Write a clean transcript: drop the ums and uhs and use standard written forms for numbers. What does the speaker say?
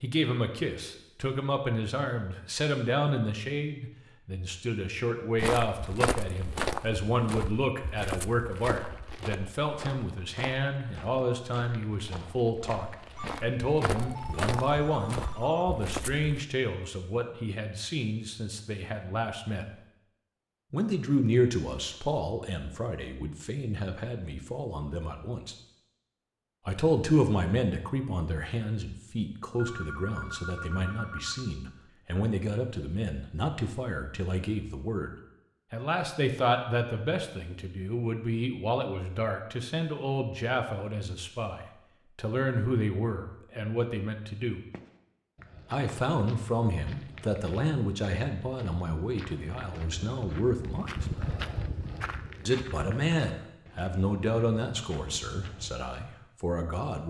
He gave him a kiss, took him up in his arms, set him down in the shade, then stood a short way off to look at him as one would look at a work of art, then felt him with his hand, and all this time he was in full talk, and told him, one by one, all the strange tales of what he had seen since they had last met. When they drew near to us, Paul and Friday would fain have had me fall on them at once. I told 2 of my men to creep on their hands and feet close to the ground so that they might not be seen, and when they got up to the men, not to fire till I gave the word. At last they thought that the best thing to do would be, while it was dark, to send old Jaff out as a spy, to learn who they were and what they meant to do. I found from him that the land which I had bought on my way to the isle was now worth much. Is it but a man? Have no doubt on that score, sir, said I, for a god